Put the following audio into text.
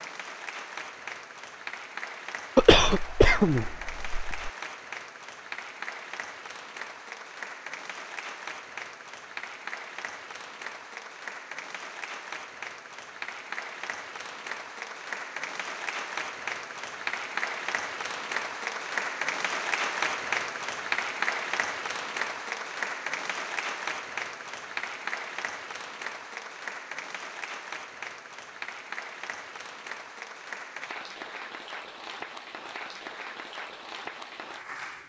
(no speech)